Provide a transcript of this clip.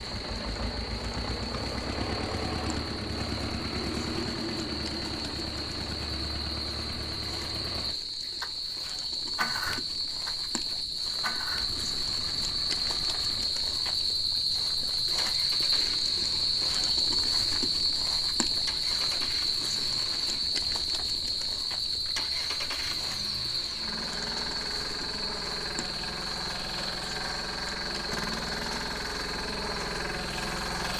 (no speech)